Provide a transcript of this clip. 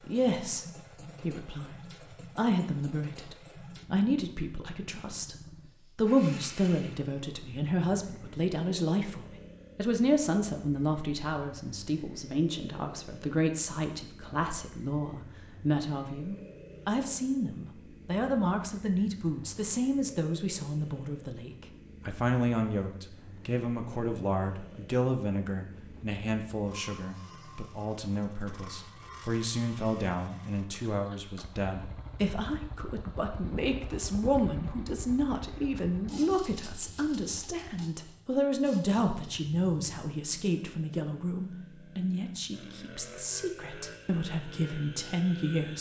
"Yes," he replied. "I had them liberated. I needed people I could trust. The woman was thoroughly devoted to me, and her husband would lay down his life for me." It was near sunset when the lofty towers and steeples of ancient Oxford, the great site of classic lore, met our view. "I have seen them. They are the marks of the neat boots, the same as those we saw on the border of the lake." I finally unyoked, gave him a quart of lard, a gill of vinegar, and a handful of sugar, but all to no purpose, for he soon fell down, and in 2 hours was dead. "If I could but make this woman, who does not even look at us, understand! For there is no doubt that she knows how he escaped from the Yellow Room, and yet she keeps the secret. I would have given 10 years